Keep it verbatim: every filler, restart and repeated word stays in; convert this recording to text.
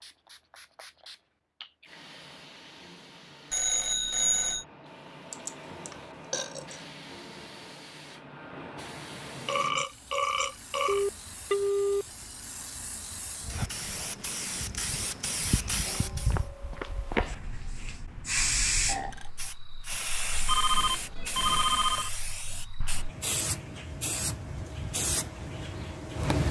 (no speech)